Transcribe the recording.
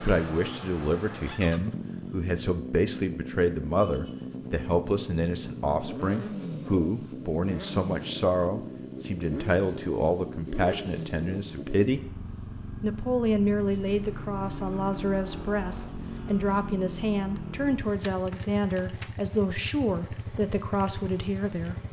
But I wish to deliver to him who had so basely betrayed the mother, the helpless and innocent offspring, who, born in so much sorrow, seemed entitled to all the compassionate tenderness of pity? Napoleon merely laid the cross on Lazarev's breast, and dropping his hand, turned towards Alexander as though sure that the cross would adhere there.